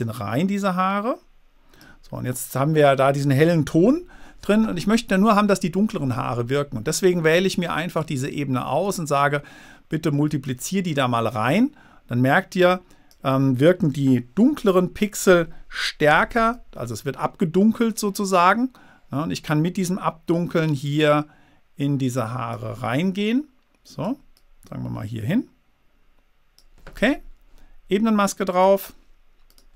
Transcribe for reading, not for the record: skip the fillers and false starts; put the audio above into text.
rein, diese Haare. So, und jetzt haben wir ja da diesen hellen Ton drin und ich möchte nur haben, dass die dunkleren Haare wirken. Und deswegen wähle ich mir einfach diese Ebene aus und sage, bitte multipliziere die da mal rein. Dann merkt ihr, wirken die dunkleren Pixel stärker, also es wird abgedunkelt sozusagen. Ja, und ich kann mit diesem Abdunkeln hier in diese Haare reingehen. So, sagen wir mal hier hin. Okay, Ebenenmaske drauf.